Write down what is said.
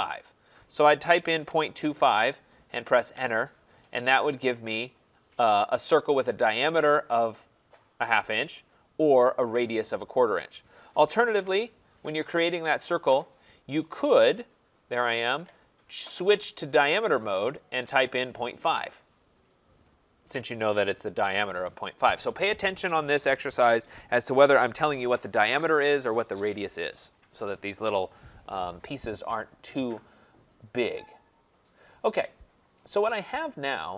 So I'd type in 0.25 and press enter, and that would give me a circle with a diameter of a 1/2 inch or a radius of a 1/4 inch. Alternatively, when you're creating that circle, you could, there I am, switch to diameter mode and type in 0.5, since you know that it's the diameter of 0.5. So pay attention on this exercise as to whether I'm telling you what the diameter is or what the radius is, so that these little pieces aren't too big. Okay, so what I have now